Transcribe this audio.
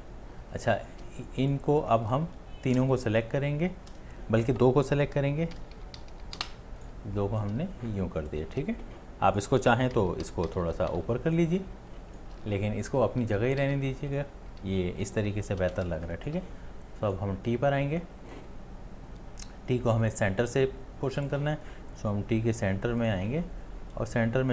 अच्छा, इनको अब हम तीनों को सेलेक्ट करेंगे, बल्कि 2 को सेलेक्ट करेंगे, 2 को हमने यूँ कर दिया, ठीक है। आप इसको चाहें तो इसको थोड़ा सा ऊपर कर लीजिए, लेकिन इसको अपनी जगह ही रहने दीजिएगा, ये इस तरीके से बेहतर लग रहा है, ठीक है। तो अब हम टी पर आएंगे, टी को हमें सेंटर से पोर्शन करना है, तो हम टी के सेंटर में आएंगे और सेंटर में